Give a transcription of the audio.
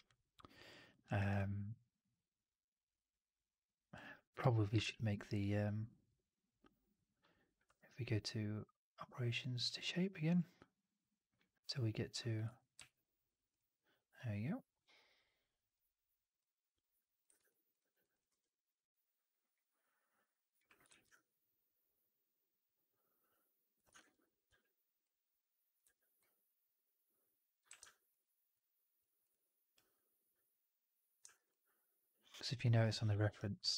Probably should make the if we go to operations to shape again, so we get to, there you go. Because if you notice on the reference,